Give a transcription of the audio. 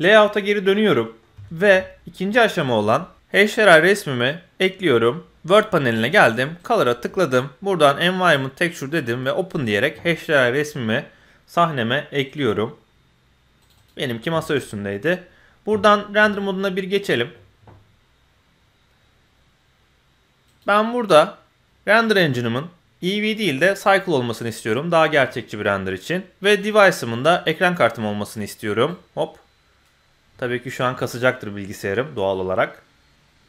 Layout'a geri dönüyorum ve ikinci aşama olan HDRI resmimi ekliyorum. Word paneline geldim. Color'a tıkladım. Buradan Environment Texture dedim ve Open diyerek HDRI resmimi sahneme ekliyorum. Benimki masa üstündeydi. Buradan render moduna bir geçelim. Ben burada render engine'ımın EV değil de Cycle olmasını istiyorum. Daha gerçekçi bir render için. Ve device'ımın da ekran kartım olmasını istiyorum. Hop. Tabii ki şu an kasacaktır bilgisayarım doğal olarak.